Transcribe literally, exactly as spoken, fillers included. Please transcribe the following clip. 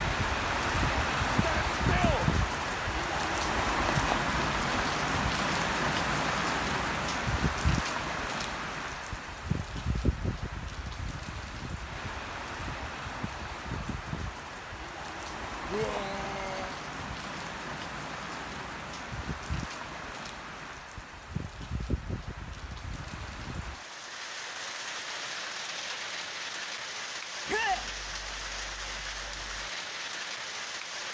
Stand still.